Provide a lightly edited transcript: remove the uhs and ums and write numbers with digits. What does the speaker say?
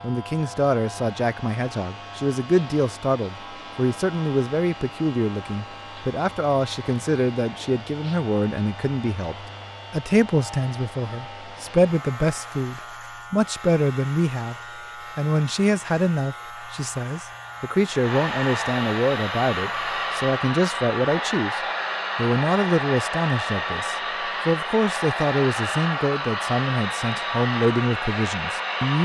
When the king's daughter saw Jack my Hedgehog, she was a good deal startled, for he certainly was very peculiar looking, but after all she considered that she had given her word and it couldn't be helped. A table stands before her, spread with the best food, much better than we have, and when she has had enough, she says, "The creature won't understand a word about it, so I can just write what I choose." They were not a little astonished at this, for of course they thought it was the same goat that Simon had sent home laden with provisions.